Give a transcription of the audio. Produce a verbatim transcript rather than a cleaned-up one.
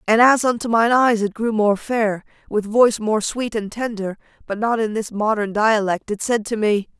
And as unto mine eyes it grew more fair, with voice more sweet and tender, but not in this modern dialect, it said to me,